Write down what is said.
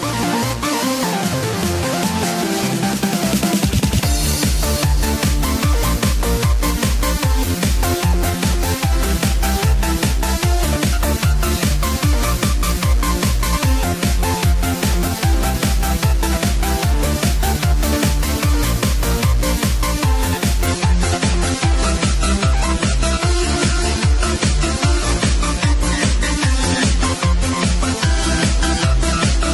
(no speech)